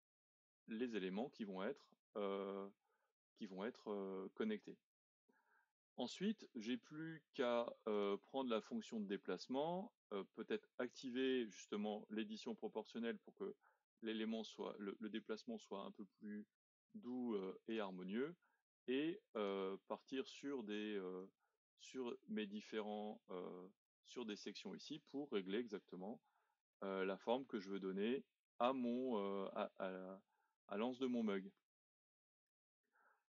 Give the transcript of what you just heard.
les éléments qui vont être connectés. Ensuite, j'ai plus qu'à prendre la fonction de déplacement, peut-être activer justement l'édition proportionnelle pour que l'élément soit, le déplacement soit un peu plus doux et harmonieux, et partir sur mes différents sur des sections ici pour régler exactement la forme que je veux donner à l'anse de mon mug.